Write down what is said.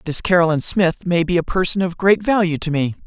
This Carolyn Smith may be a person of great value to me.